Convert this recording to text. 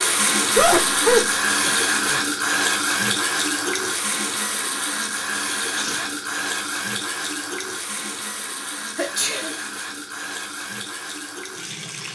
(no speech)